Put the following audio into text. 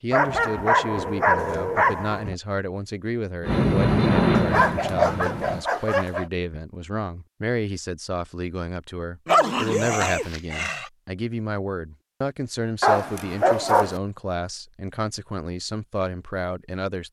He understood what she was weeping about, but could not in his heart at once agree with her that what he had learned from childhood as quite an everyday event was wrong. "Mary," he said softly, going up to her, "it will never happen again. I give you my word." He did not concern himself with the interests of his own class, and consequently some thought him proud and others